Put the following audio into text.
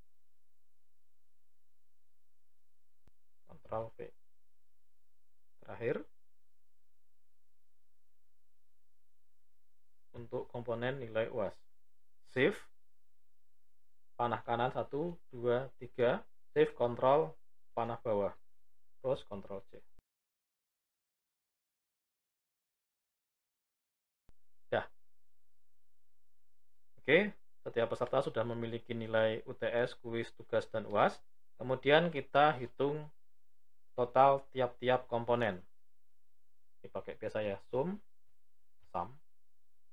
Ctrl V. Terakhir, untuk komponen nilai UAS, Shift panah kanan 1, 2, 3, Shift Ctrl panah bawah, terus Ctrl C. Ya. Oke, setiap peserta sudah memiliki nilai UTS, kuis, tugas, dan UAS. Kemudian kita hitung total tiap-tiap komponen. Dipakai biasa ya, sum.